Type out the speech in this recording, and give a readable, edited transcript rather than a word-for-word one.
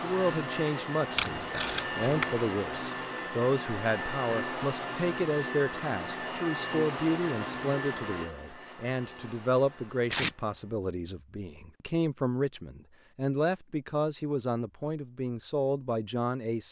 The world had changed much since then, and for the worse. Those who had power must take it as their task to restore beauty and splendor to the world, and to develop the gracious possibilities of being. Came from Richmond, and left because he was on the point of being sold by John A.